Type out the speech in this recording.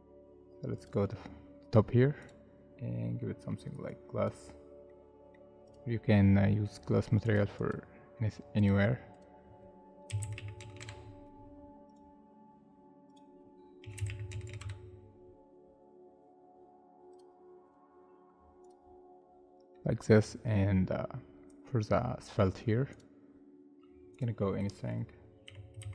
So let's go to top here and give it something like glass. You can use glass material for anywhere. Like this, and for the asphalt here, gonna go anything.